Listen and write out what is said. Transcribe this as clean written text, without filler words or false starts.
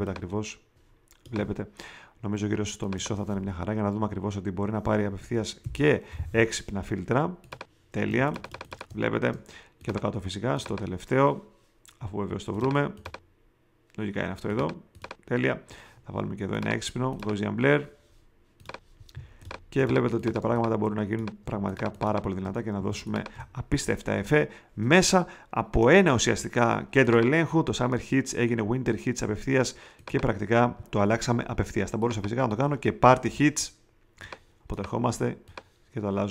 ακριβώς. Βλέπετε, νομίζω γύρω στο μισό θα ήταν μια χαρά για να δούμε ακριβώς ότι μπορεί να πάρει απευθείας και έξυπνα φίλτρα. Τέλεια. Βλέπετε και εδώ κάτω φυσικά στο τελευταίο, αφού βεβαίως το βρούμε. Λογικά είναι αυτό εδώ. Τέλεια. Θα βάλουμε και εδώ ένα έξυπνο Gaussian Blur. Και βλέπετε ότι τα πράγματα μπορούν να γίνουν πραγματικά πάρα πολύ δυνατά και να δώσουμε απίστευτα εφέ μέσα από ένα ουσιαστικά κέντρο ελέγχου. Το Summer Hits έγινε Winter Hits απευθείας και πρακτικά το αλλάξαμε απευθείας. Θα μπορούσα φυσικά να το κάνω και Party Hits. Οπότε ερχόμαστε και το αλλάζουμε.